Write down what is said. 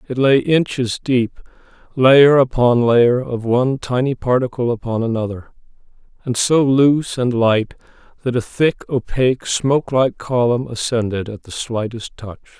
It lay inches deep, layer upon layer of one tiny particle upon another, and so loose and light that a thick, opaque, smoke-like column ascended at the slightest touch.